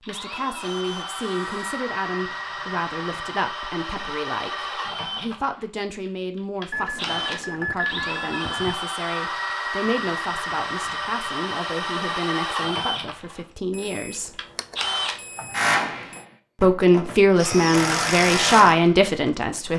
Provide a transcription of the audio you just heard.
Mr. Casson, we have seen, considered Adam rather lifted up and peppery-like. He thought the gentry made more fuss about this young carpenter than was necessary. They made no fuss about Mr. Casson, although he had been an excellent butler for 15 years. Spoken, fearless man was very shy and diffident as to